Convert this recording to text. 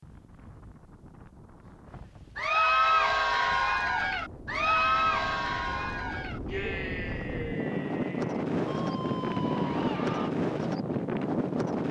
(no speech)